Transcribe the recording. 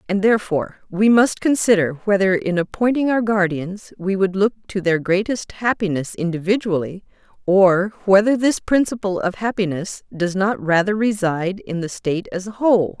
and therefore we must consider whether in appointing our guardians we would look to their greatest happiness individually, or whether this principle of happiness does not rather reside in the state as a whole.